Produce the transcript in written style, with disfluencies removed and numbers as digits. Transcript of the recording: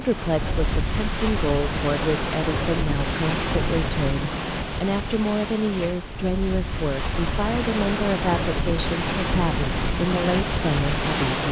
Superplex was the tempting goal toward which Edison now constantly turned, and after more than a year's strenuous work, we filed a number of applications for patents in the late summer of 1890.